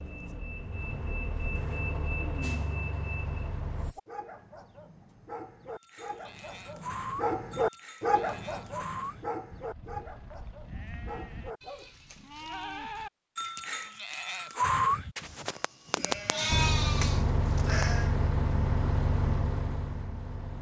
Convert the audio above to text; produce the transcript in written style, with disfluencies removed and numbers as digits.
(no speech)